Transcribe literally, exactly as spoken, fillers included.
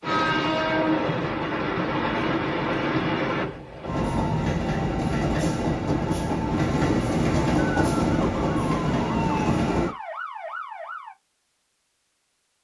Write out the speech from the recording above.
(no speech)